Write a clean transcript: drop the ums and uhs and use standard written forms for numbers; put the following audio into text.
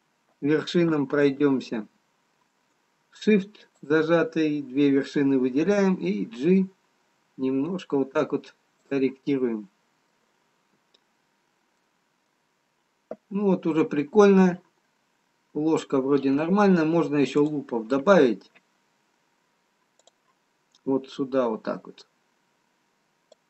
вершинам пройдемся. Shift зажатый, 2 вершины выделяем и G немножко вот так вот корректируем. Ну вот уже прикольно. Ложка вроде нормальная. Можно еще лупов добавить. Вот сюда вот так вот.